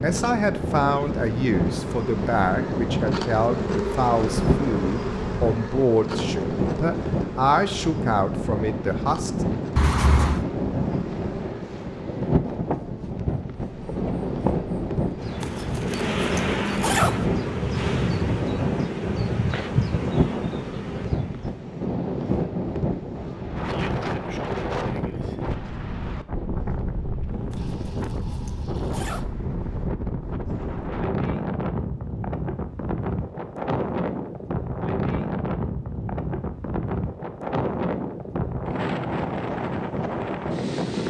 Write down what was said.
As I had found a use for the bag which had held the fowl's food on board ship, I shook out from it the husks.